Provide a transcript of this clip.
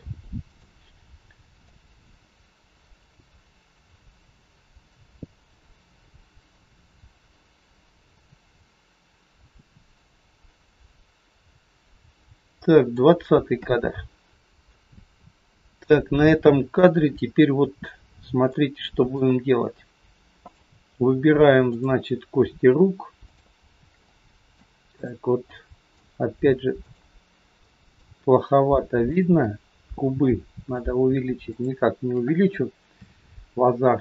Так, 20-й кадр. Так, на этом кадре теперь вот смотрите, что будем делать. Выбираем, значит, кости рук. Так вот, опять же, плоховато видно. Кубы надо увеличить. Никак не увеличу в Азар.